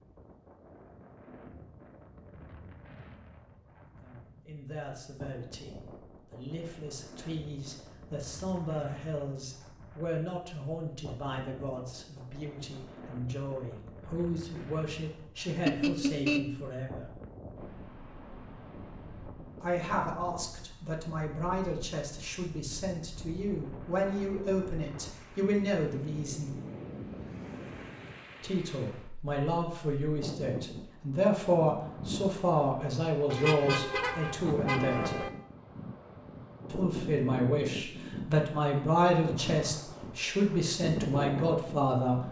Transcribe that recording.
In their severity, the leafless trees, the somber hills were not haunted by the gods of beauty and joy, whose worship she had forsaken forever. I have asked that my bridal chest should be sent to you. When you open it, you will know the reason. Tito, my love for you is dead, and therefore, so far as I was yours, I too am dead. Fulfill my wish that my bridal chest should be sent to my godfather